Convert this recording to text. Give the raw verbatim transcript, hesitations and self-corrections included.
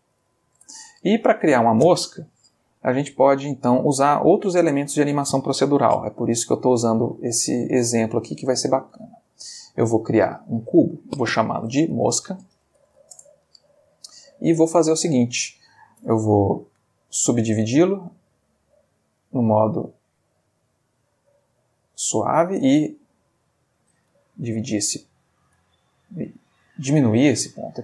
E para criar uma mosca, a gente pode então usar outros elementos de animação procedural. É por isso que eu estou usando esse exemplo aqui que vai ser bacana. Eu vou criar um cubo, vou chamá-lo de mosca. E vou fazer o seguinte, eu vou subdividi-lo no modo suave e dividir esse, diminuir esse ponto.